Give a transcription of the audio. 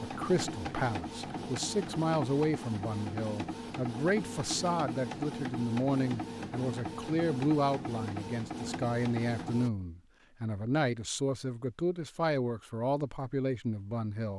Crystal Palace was 6 miles away from Bunny Hill, a great facade that glittered in the morning and was a clear blue outline against the sky in the afternoon, and of a night a source of gratuitous fireworks for all the population of Bun Hill.